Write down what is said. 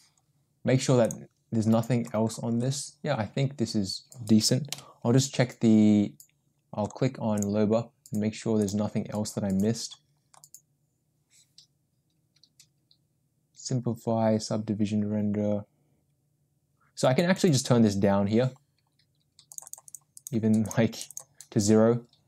make sure that there's nothing else on this. Yeah, I think this is decent. I'll just check I'll click on Loba and make sure there's nothing else that I missed. Simplify, subdivision render. So I can actually just turn this down here, even like to 0.